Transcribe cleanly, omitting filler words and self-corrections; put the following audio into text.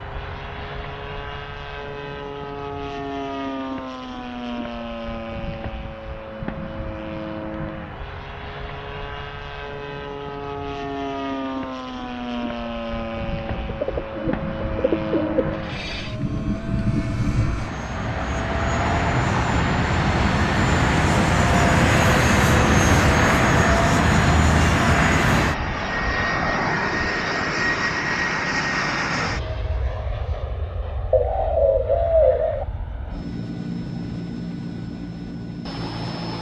(no speech)